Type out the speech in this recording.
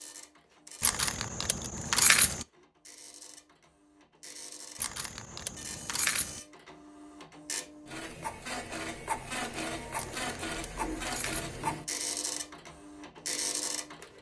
(no speech)